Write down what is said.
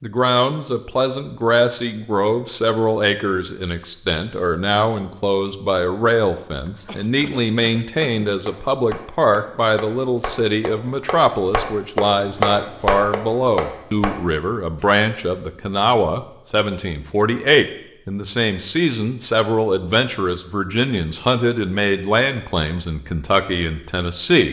The grounds, a pleasant grassy grove several acres in extent, are now enclosed by a rail fence and neatly maintained as a public park by the little city of Metropolis, which lies not far below. New River, a branch of the Kanawha, 1748. In the same season, several adventurous Virginians hunted and made land claims in Kentucky and Tennessee.